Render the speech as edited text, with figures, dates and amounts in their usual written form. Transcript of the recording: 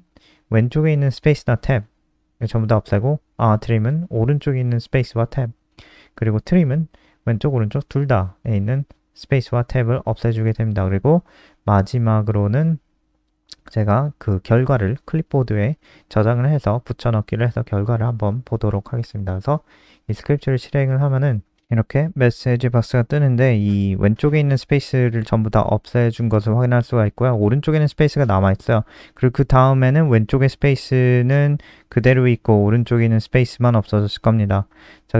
왼쪽에 있는 스페이스나 탭 전부 다 없애고 트림은 오른쪽에 있는 스페이스와 탭, 그리고 트림은 왼쪽 오른쪽 둘 다에 있는 스페이스와 탭을 없애주게 됩니다. 그리고 마지막으로는 제가 그 결과를 클립보드에 저장을 해서 붙여넣기를 해서 결과를 한번 보도록 하겠습니다. 그래서 이 스크립트를 실행을 하면은 이렇게 메시지 박스가 뜨는데, 이 왼쪽에 있는 스페이스를 전부 다 없애준 것을 확인할 수가 있고요. 오른쪽에는 스페이스가 남아있어요. 그리고 그 다음에는 왼쪽의 스페이스는 그대로 있고 오른쪽에 있는 스페이스만 없어졌을 겁니다. 자,